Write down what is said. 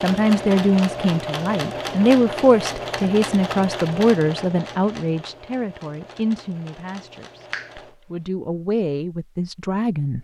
Sometimes their doings came to light, and they were forced to hasten across the borders of an outraged territory into new pastures. Would do away with this dragon.